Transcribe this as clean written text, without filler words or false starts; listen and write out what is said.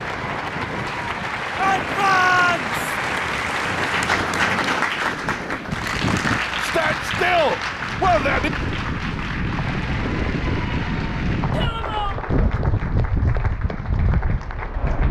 Advance! Stand still! Well then...